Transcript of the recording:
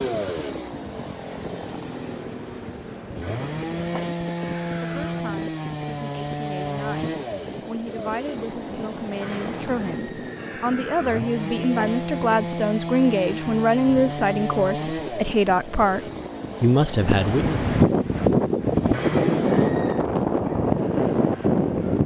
first time was in 1889, when he divided with his kennel companion, Trohand. On the other, he was beaten by Mr. Gladstone's Greengage when running the deciding course at Haydock Park. You must have had Whitney.